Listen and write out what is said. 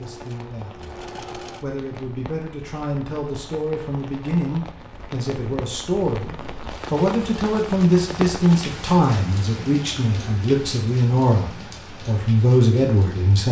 Whether it would be better to try and tell the story from the beginning as if it were a story, or whether to tell it from this distance of time as it reached me through the lips of Leonora, or from those of Edward himself.